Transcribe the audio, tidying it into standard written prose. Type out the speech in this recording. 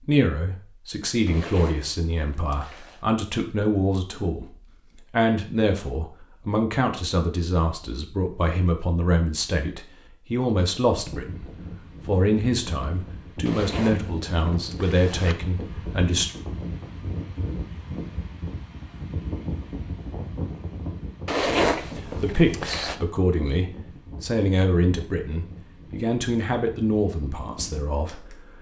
Nero, succeeding Claudius in the empire, undertook no wars at all, and, therefore, among countless other disasters brought by him upon the Roman state, he almost lost Britain, for in his time two most notable towns were there taken and destroyed. The Picts, accordingly, sailing over into Britain, began to inhabit the northern parts thereof,